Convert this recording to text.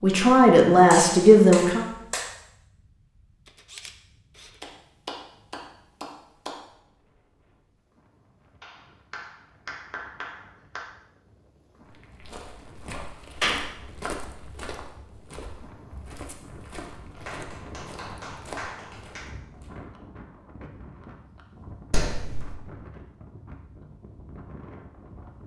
We tried at last to give them